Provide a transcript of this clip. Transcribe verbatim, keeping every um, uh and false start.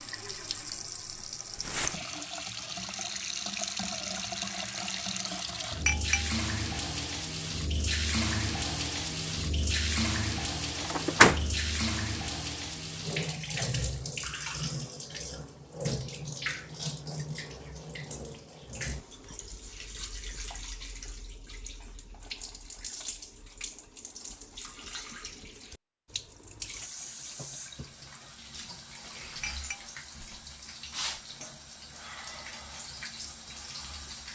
(no speech)